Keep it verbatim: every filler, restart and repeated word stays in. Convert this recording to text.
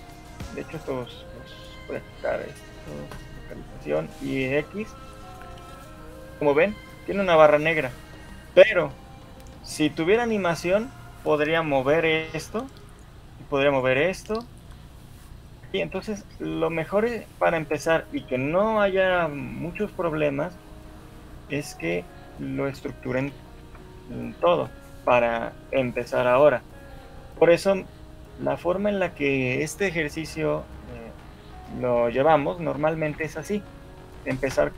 De hecho estos los voy a quitar esto, localización y X. Como ven, tiene una barra negra, pero si tuviera animación podría mover esto y podría mover esto. Y entonces lo mejor es, para empezar y que no haya muchos problemas, es que lo estructuren en todo para empezar ahora. Por eso la forma en la que este ejercicio eh, lo llevamos normalmente es así: empezar